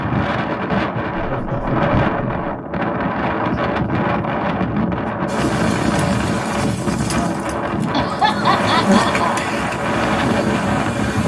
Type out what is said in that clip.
(no speech)